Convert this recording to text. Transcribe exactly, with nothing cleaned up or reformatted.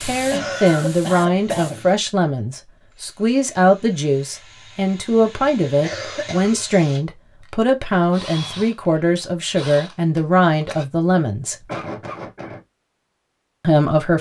Pare thin the rind of fresh lemons, squeeze out the juice, and to a pint of it, when strained, put a pound and three quarters of sugar and the rind of the lemons. Of her